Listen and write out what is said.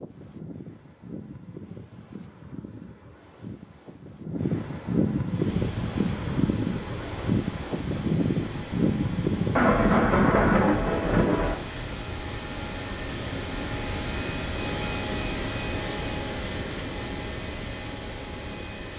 (no speech)